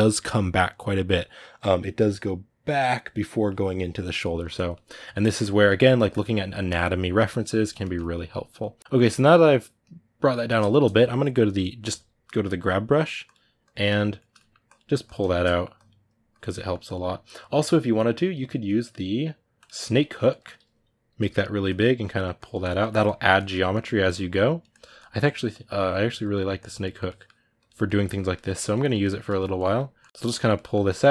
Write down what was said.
does come back quite a bit. It does go back before going into the shoulder. So, and this is where, again, like looking at anatomy references can be really helpful. Okay, so now that I've brought that down a little bit, I'm going to go to the grab brush and just pull that out because it helps a lot. Also, if you wanted to, you could use the snake hook, make that really big and kind of pull that out. That'll add geometry as you go. I actually really like the snake hook for doing things like this, so I'm going to use it for a little while. So just kind of pull this